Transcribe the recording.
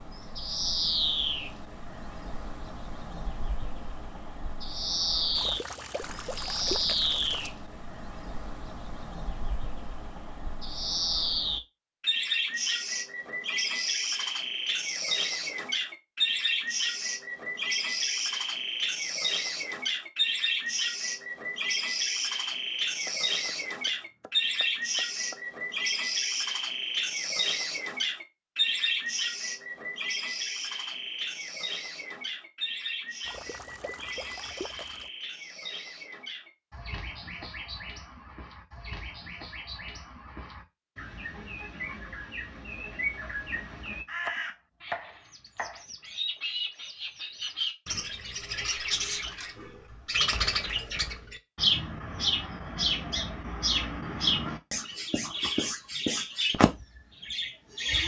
(no speech)